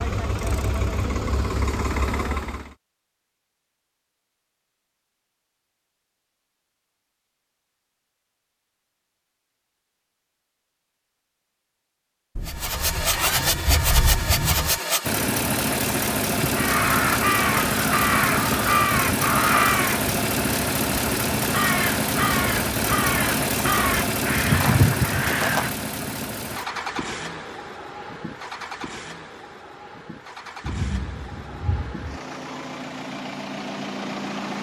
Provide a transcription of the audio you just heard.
(no speech)